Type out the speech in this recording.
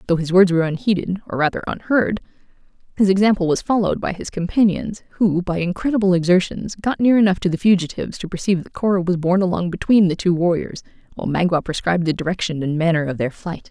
Though his words were unheeded, or rather unheard, his example was followed by his companions, who, by incredible exertions, got near enough to the fugitives to perceive that Korra was borne along between the two warriors, while Magua prescribed the direction and manner of their flight.